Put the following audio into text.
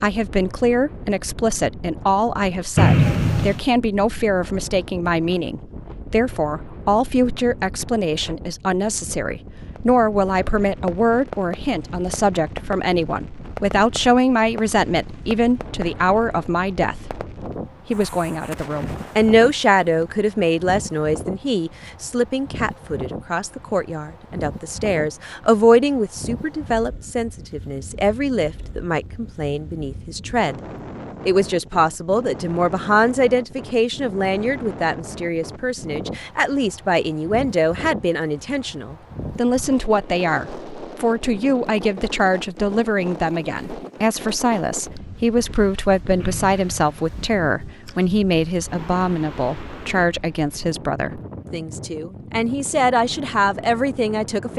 I have been clear and explicit in all I have said. There can be no fear of mistaking my meaning. Therefore, all future explanation is unnecessary, nor will I permit a word or a hint on the subject from anyone, without showing my resentment, even to the hour of my death." He was going out of the room. And no shadow could have made less noise than he, slipping cat-footed across the courtyard and up the stairs, avoiding with super-developed sensitiveness every lift that might complain beneath his tread. It was just possible that de Morbihan's identification of Lanyard with that mysterious personage, at least by innuendo, had been unintentional. Then listen to what they are, for to you I give the charge of delivering them again. As for Silas, he was proved to have been beside himself with terror when he made his abominable charge against his brother. Things too. And he said I should have everything I took a